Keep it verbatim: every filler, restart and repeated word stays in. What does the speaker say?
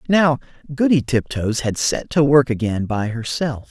Now, Goody Tiptoes had set to work again by herself.